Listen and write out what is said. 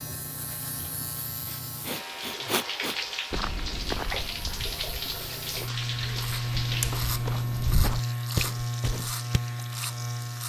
(no speech)